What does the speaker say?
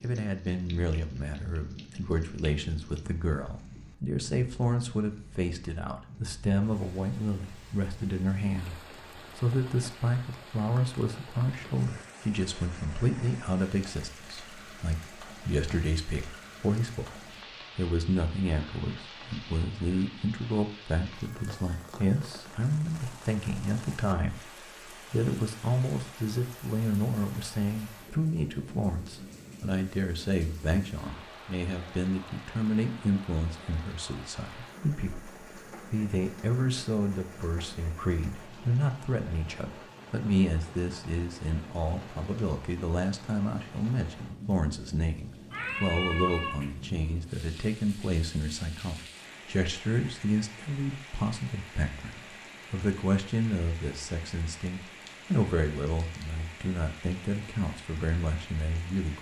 If it had been merely a matter of Edward's relations with the girl, I dare say Florence would have faced it out. The stem of a white lily rested in her hand, so that the spike of flowers was on her shoulder. She just went completely out of existence, like yesterday's paper. Before he spoke, there was nothing afterwards. It was the integral fact of his life. Yes, I remember thinking at the time that it was almost as if Leonora was saying, through me to Florence. But I dare say Vashon may have been the determining influence in her suicide. Good people, be they ever so diverse in creed, do not threaten each other. Let me, as this is in all probability the last time I shall mention Florence's name, dwell a little on the change that had taken place in her psychology. Gestures against every possible background of the question of the sex instinct. I know very little, and I do not think that accounts for very much in a really